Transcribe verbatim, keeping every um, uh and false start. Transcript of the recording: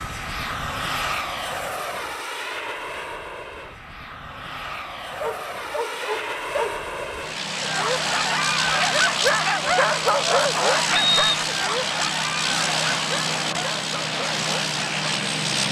(no speech)